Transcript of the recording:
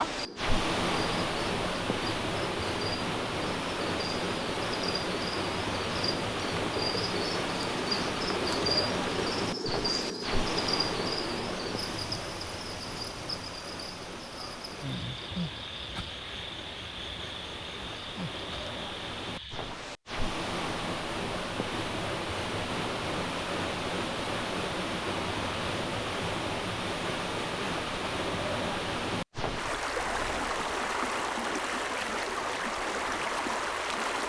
(no speech)